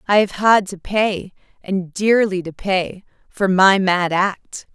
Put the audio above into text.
I have had to pay, and dearly to pay, for my mad act.